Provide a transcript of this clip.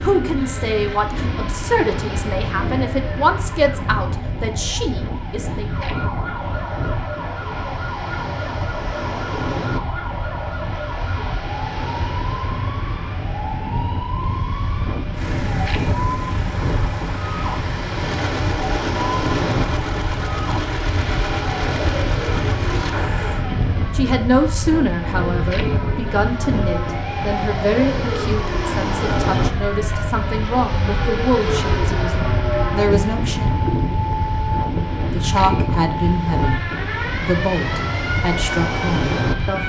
Who can say what absurdities may happen if it once gets out that she is the She had no sooner, however, begun to knit than her very acute sense of touch noticed something wrong with the wool she was using. There was no ship. The shock had been heavy. The bolt had struck home.